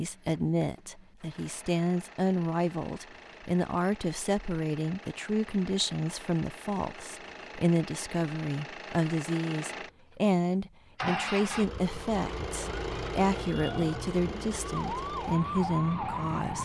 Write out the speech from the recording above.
admit that he stands unrivaled in the art of separating the true conditions from the false in the discovery of disease and in tracing effects accurately to their distant and hidden cause.